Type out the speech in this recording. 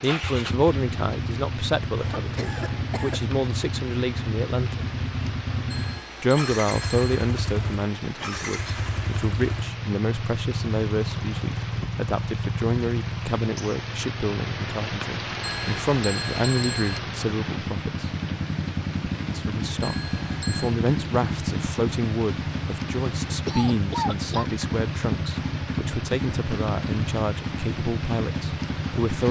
The influence of ordinary tides is not perceptible at Tabatinga, which is more than 600 leagues from the Atlantic. Joam Garral thoroughly understood the management of these woods, which were rich in the most precious and diverse species, adapted for joinery, cabinet work, shipbuilding and carpentry, and from them he annually drew considerable profits. As for his stock, he formed immense rafts of floating wood, of joists, beams and slightly squared trunks, which were taken to Pará in charge of capable pilots, who were thoroughly